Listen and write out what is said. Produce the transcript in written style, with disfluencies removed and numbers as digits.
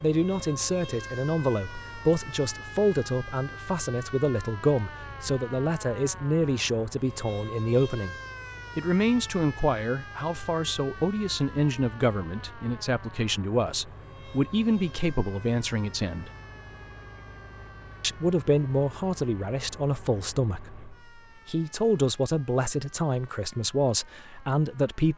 They do not insert it in an envelope, but just fold it up and fasten it with a little gum, so that the letter is nearly sure to be torn in the opening. It remains to inquire how far so odious an engine of government, in its application to us, would even be capable of answering its end. Would have been more heartily relished on a full stomach. He told us what a blessed time Christmas was, and that people